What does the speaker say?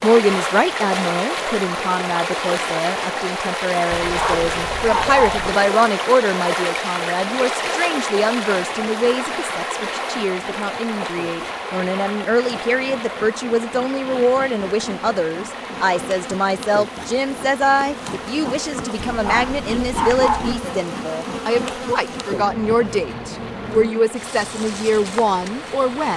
Morgan is right, Admiral, put in Conrad the Corsair, acting temporarily as though for a pirate of the Byronic Order, my dear Conrad, you are strangely unversed in the ways of the sex which cheers but not inebriate. Learning at an early period that virtue was its only reward and a wish in others. I says to myself, Jim, says I, if you wishes to become a magnate in this village, be sinful. I have quite forgotten your date. Were you a success in the year 1 or when?